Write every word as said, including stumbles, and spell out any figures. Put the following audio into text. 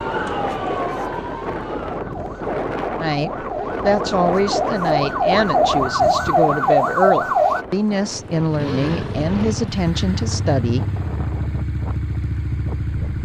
Night. That's always the night Anna chooses to go to bed early. Readiness in learning and his attention to study